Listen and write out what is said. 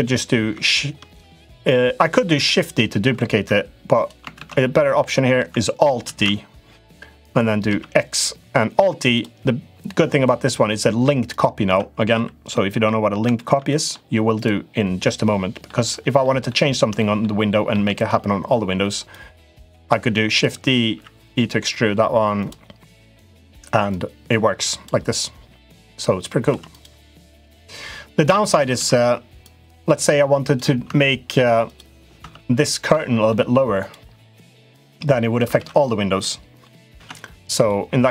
just do... I could do Shift-D to duplicate it, but a better option here is Alt-D. And then do X and Alt-D. The good thing about this one is a linked copy now, again. So if you don't know what a linked copy is, you will do in just a moment. Because if I wanted to change something on the window and make it happen on all the windows, I could do Shift-D, E to extrude that one, and it works like this. So it's pretty cool. The downside is, let's say I wanted to make this curtain a little bit lower, then it would affect all the windows. So in that